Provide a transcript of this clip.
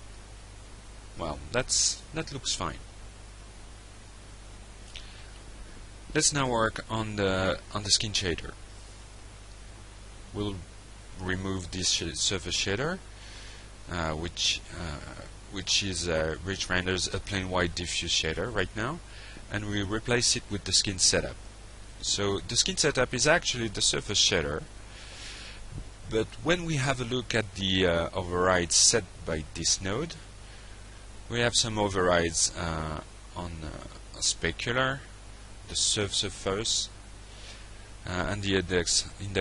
Well, that looks fine. Let's now work on the skin shader. We'll remove this surface shader, which renders a plain white diffuse shader right now, and we replace it with the skin setup. So the skin setup is actually the surface shader, but when we have a look at the overrides set by this node, we have some overrides on specular, the surface and the index